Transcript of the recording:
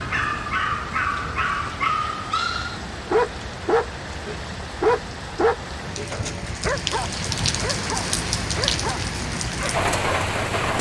(no speech)